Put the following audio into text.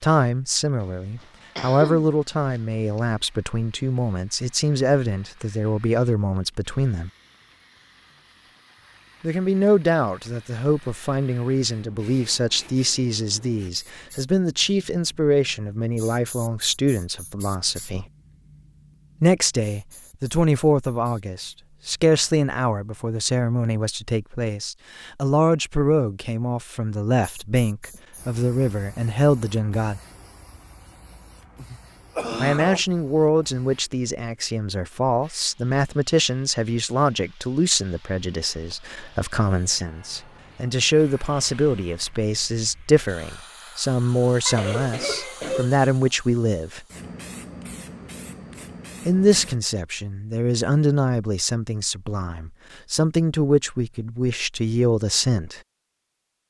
Time, similarly. However little time may elapse between two moments, it seems evident that there will be other moments between them. There can be no doubt that the hope of finding reason to believe such theses as these has been the chief inspiration of many lifelong students of philosophy. Next day, the 24th of August, scarcely an hour before the ceremony was to take place, a large pirogue came off from the left bank of the river and hailed the Jangad. By imagining worlds in which these axioms are false, the mathematicians have used logic to loosen the prejudices of common sense, and to show the possibility of spaces differing, some more, some less, from that in which we live. In this conception, there is undeniably something sublime, something to which we could wish to yield assent.